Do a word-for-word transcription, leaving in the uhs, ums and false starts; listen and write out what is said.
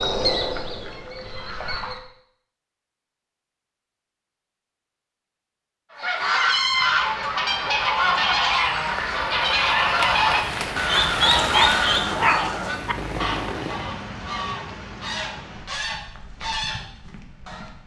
(no speech)